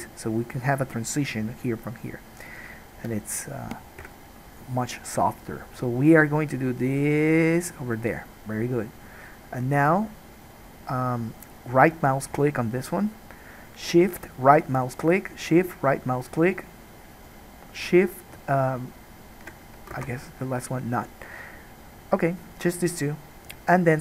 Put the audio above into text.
So we can have a transition here from here, and it's much softer. So we are going to do this over there. Very good. And now right mouse click on this one, shift right mouse click, shift right mouse click, shift I guess the last one not. Okay, just these two, and then